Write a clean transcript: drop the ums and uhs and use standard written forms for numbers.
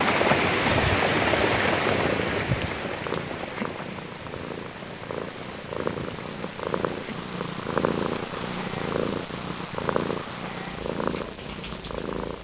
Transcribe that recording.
(no speech)